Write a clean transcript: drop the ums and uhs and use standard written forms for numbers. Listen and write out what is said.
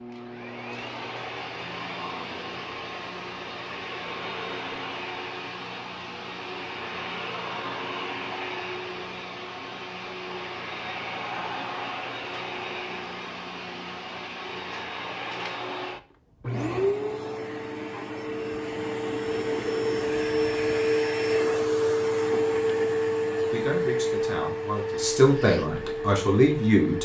We don't reach the town while it is still daylight. I shall leave you